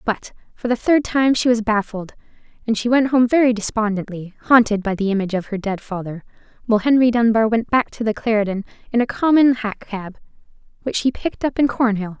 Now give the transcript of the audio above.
But for the third time she was baffled, and she went home very despondently, haunted by the image of her dead father, while Henry Dunbar went back to the Clarendon in a common hack cab, which he picked up in Cornhill.